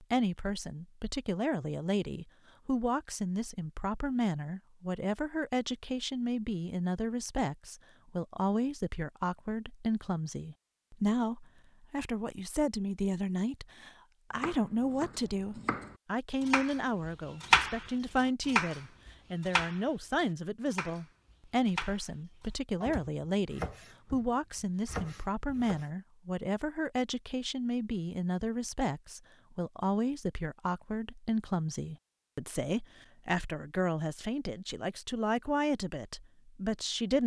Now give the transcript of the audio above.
Any person, particularly a lady, who walks in this improper manner, whatever her education may be in other respects, will always appear awkward and clumsy. Now, after what you said to me the other night, I don't know what to do. I came in an hour ago, expecting to find tea ready, and there are no signs of it visible. Any person, particularly a lady, who walks in this improper manner, whatever her education may be in other respects, will always appear awkward and clumsy. I would say, after a girl has fainted, she likes to lie quiet a bit, but she didn't